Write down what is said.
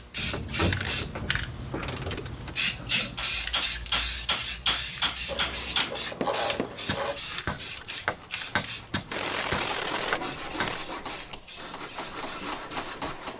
(no speech)